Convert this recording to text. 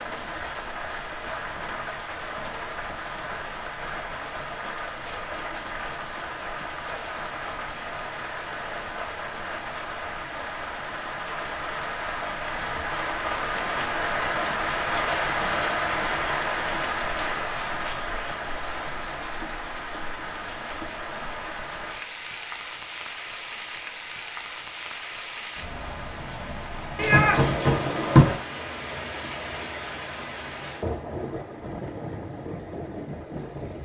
(no speech)